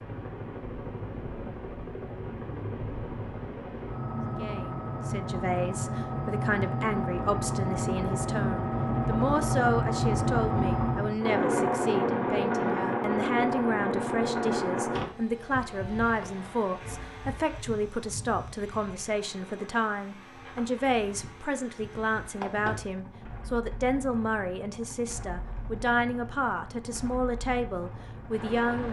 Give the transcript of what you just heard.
Said Gervase, with a kind of angry obstinacy in his tone. The more so as she has told me I will never succeed in painting her, and the handing round of fresh dishes and the clatter of knives and forks effectually put a stop to the conversation for the time, and Gervase, presently glancing about him, saw that Denzil Murray and his sister were dining apart at a smaller table with young